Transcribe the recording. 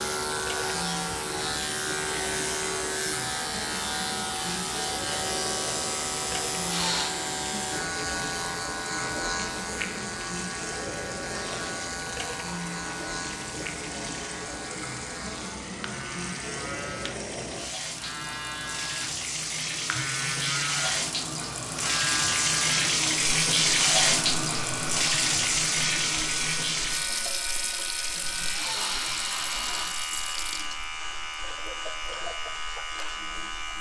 (no speech)